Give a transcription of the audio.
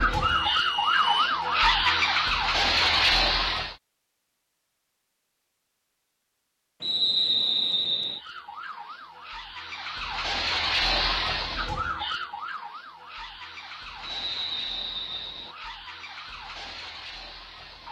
(no speech)